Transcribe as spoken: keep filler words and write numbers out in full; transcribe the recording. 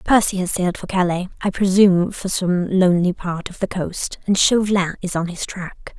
Percy has sailed for Calais, I presume for some lonely part of the coast, and Chauvelin is on his track.